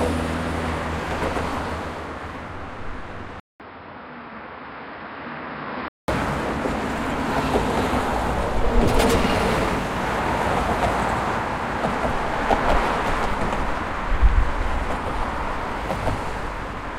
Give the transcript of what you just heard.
(no speech)